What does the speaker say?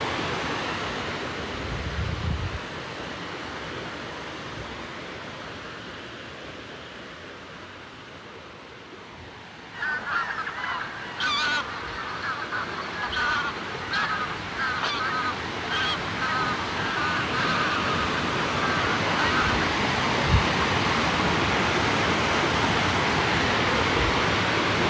(no speech)